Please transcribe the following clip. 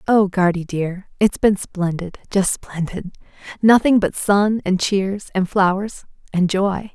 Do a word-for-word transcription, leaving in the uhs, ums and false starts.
Oh, Guardy dear, it's been splendid, just splendid. Nothing but sun and cheers and flowers and joy.